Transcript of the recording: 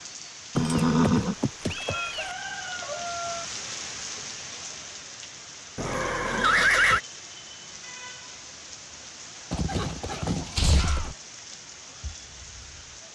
(no speech)